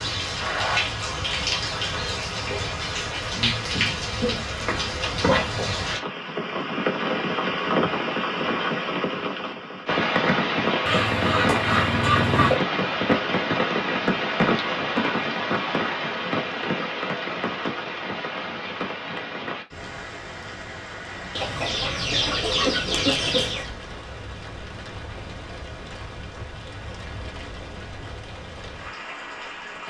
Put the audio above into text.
(no speech)